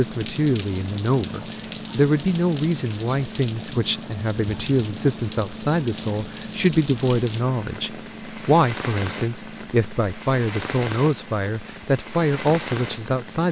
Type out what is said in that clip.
materially in the knower, there would be no reason why things which have a material existence outside the soul should be devoid of knowledge. Why, for instance, if by fire the soul knows fire, that fire also which is outside